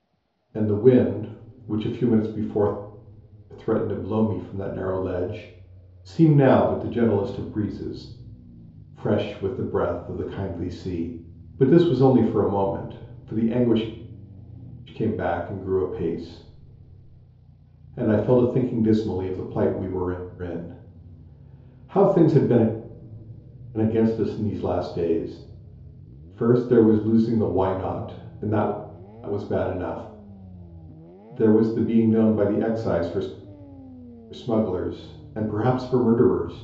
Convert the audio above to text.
and the wind, which a few minutes before threatened to blow me from that narrow ledge, seemed now but the gentlest of breezes, fresh with the breath of the kindly sea. But this was only for a moment, for the anguish came back and grew apace, and I fell to thinking dismally of the plight we were in. How things had been against us in these last days. First, there was losing the Why Not, and that was bad enough. There was the being known by the excise for smugglers, and perhaps for murderers.